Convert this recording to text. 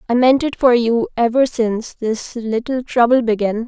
I meant it for you ever since this little trouble began.